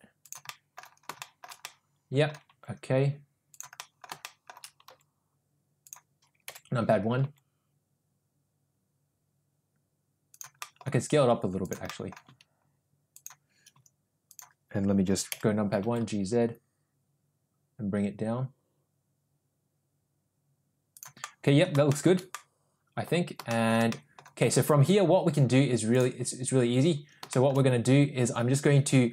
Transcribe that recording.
Yep, okay. Not bad one. I can scale it up a little bit actually. And let me just go numpad 1, GZ, and bring it down. Okay, yep, that looks good, I think. And okay, so from here, what we can do is it's really easy. So what we're going to do is I'm just going to